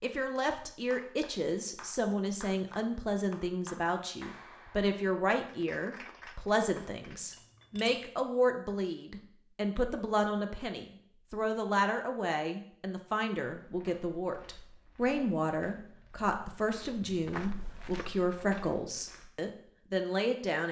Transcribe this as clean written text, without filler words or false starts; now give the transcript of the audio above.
If your left ear itches, someone is saying unpleasant things about you. But if your right ear, pleasant things. Make a wart bleed and put the blood on a penny. Throw the latter away and the finder will get the wart. Rainwater caught the 1st of June will cure freckles. Then lay it down